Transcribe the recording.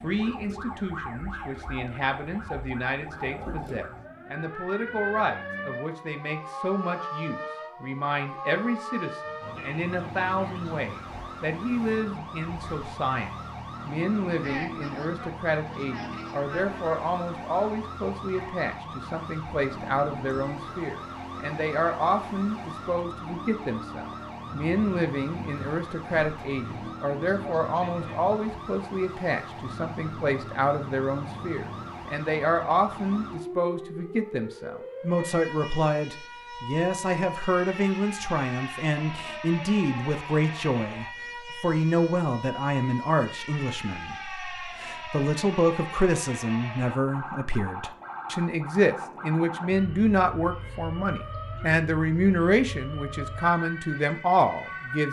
free institutions which the inhabitants of the United States possess, and the political rights of which they make so much use, remind every citizen, and in 1,000 ways, that he lives in society. Men living in aristocratic ages are therefore almost always closely attached to something placed out of their own sphere, and they are often disposed to forget themselves. Men living in aristocratic ages are therefore almost always closely attached to something placed out of their own sphere, and they are often disposed to forget themselves. Mozart replied, "Yes, I have heard of England's triumph, and indeed with great joy, for you know well that I am an arch Englishman." The little book of criticism never appeared. Exists in which men do not work for money, and the remuneration which is common to them all